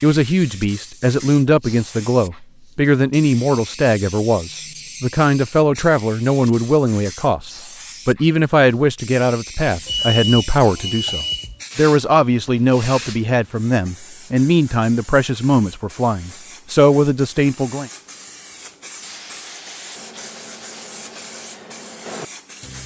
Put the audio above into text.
It was a huge beast, as it loomed up against the glow, bigger than any mortal stag ever was, the kind of fellow traveler no one would willingly accost. But even if I had wished to get out of its path, I had no power to do so. There was obviously no help to be had from them, and meantime the precious moments were flying. So, with a disdainful glance,